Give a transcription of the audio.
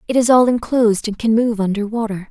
It is all enclosed and can move underwater.